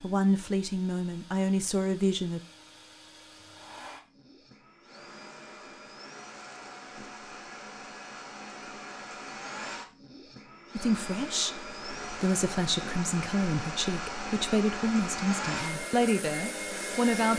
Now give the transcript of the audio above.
For one fleeting moment, I only saw a vision of anything fresh? There was a flash of crimson colour in her cheek, which faded almost instantly. Lady there, one of our